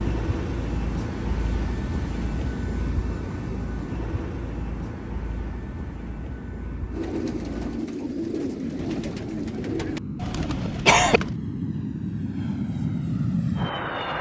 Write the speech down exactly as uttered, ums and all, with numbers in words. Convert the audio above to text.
(no speech)